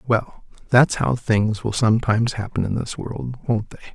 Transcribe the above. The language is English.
Well, that's how things will sometimes happen in this world, won't they?